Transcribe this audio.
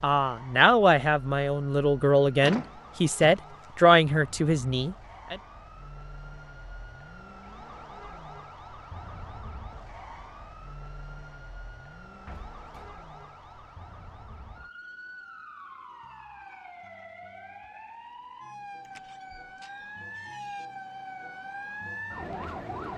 "Ah, now I have my own little girl again," he said, drawing her to his knee.